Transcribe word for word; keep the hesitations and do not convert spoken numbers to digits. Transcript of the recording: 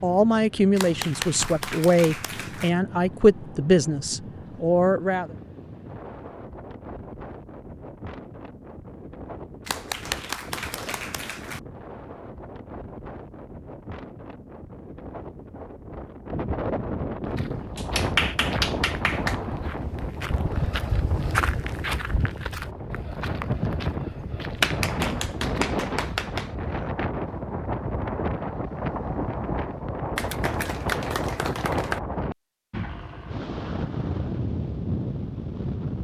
all my accumulations were swept away, and I quit the business, or rather...